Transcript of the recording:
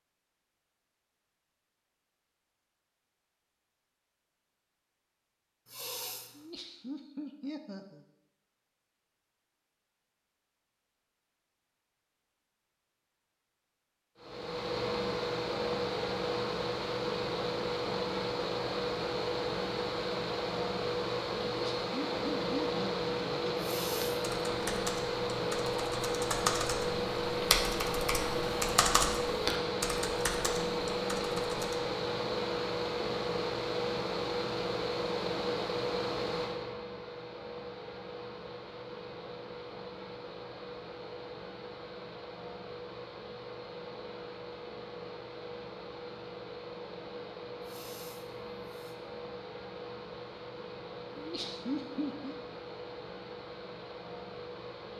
(no speech)